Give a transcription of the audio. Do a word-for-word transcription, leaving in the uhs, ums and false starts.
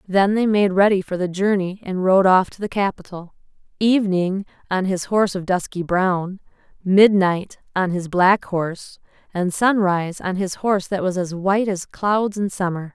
Then they made ready for the journey and rode off to the capital. Evening on his horse of dusky brown, midnight on his black horse, and sunrise on his horse that was as white as clouds in summer.